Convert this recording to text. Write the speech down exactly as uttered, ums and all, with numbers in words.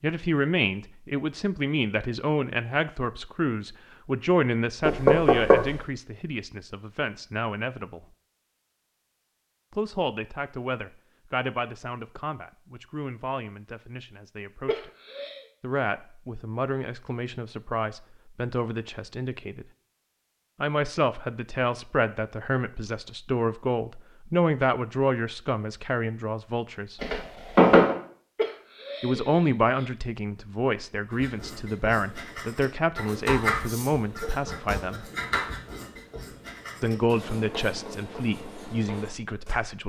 Yet if he remained, it would simply mean that his own and Hagthorpe's crews would join in the Saturnalia and increase the hideousness of events now inevitable. Close hauled, they tacked to weather, guided by the sound of combat, which grew in volume and definition as they approached it. The rat, with a muttering exclamation of surprise, bent over the chest indicated. I myself had the tale spread that the hermit possessed a store of gold, knowing that would draw your scum as carrion draws vultures. It was only by undertaking to voice their grievance to the Baron that their captain was able for the moment to pacify them. Then gold from their chests and flee, using the secret passageway.